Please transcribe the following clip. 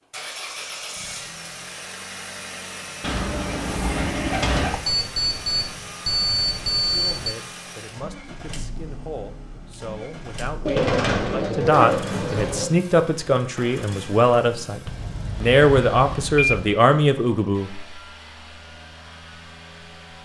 But it must keep its skin whole. So, without waiting for the light to dot, it had sneaked up its gum tree and was well out of sight. There were the officers of the army of Oogaboo.